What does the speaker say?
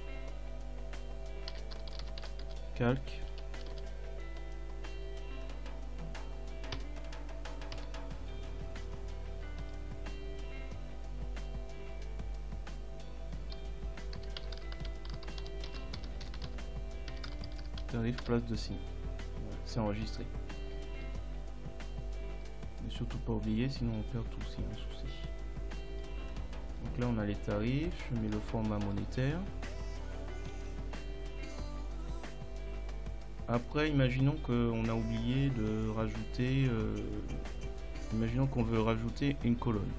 Calque. Tarif place de signe. C'est enregistré. Mais surtout pas oublier, sinon on perd tout, c'est un souci. Donc là on a les tarifs, je mets le format monétaire. Après, imaginons qu'on a oublié de rajouter, imaginons qu'on veut rajouter une colonne.